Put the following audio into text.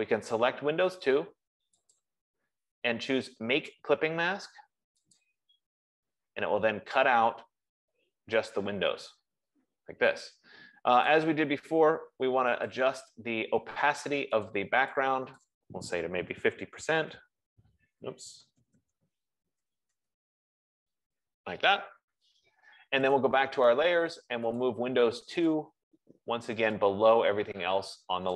We can select Windows 2 and choose Make Clipping Mask. And it will then cut out just the windows like this. As we did before, we want to adjust the opacity of the background. We'll say to maybe 50%. Oops. Like that. And then we'll go back to our layers and we'll move Windows 2 once again below everything else on the